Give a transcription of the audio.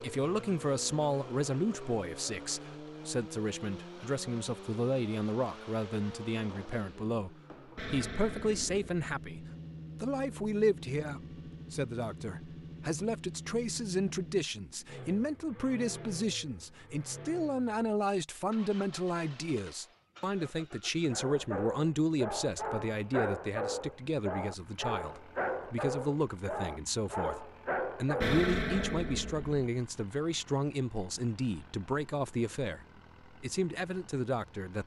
"If you're looking for a small, resolute boy of 6, said Sir Richmond, addressing himself to the lady on the rock rather than to the angry parent below, "he's perfectly safe and happy." "The life we lived here," said the doctor, "has left its traces in traditions, in mental predispositions, in still unanalyzed fundamental ideas." Fine to think that she and Sir Richmond were unduly obsessed by the idea that they had to stick together because of the child, because of the look of the thing, and so forth. And that really each might be struggling against a very strong impulse indeed to break off the affair. It seemed evident to the doctor that